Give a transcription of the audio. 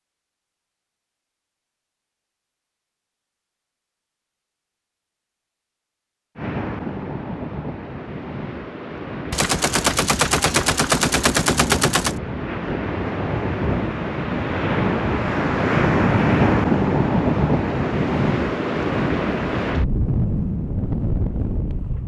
(no speech)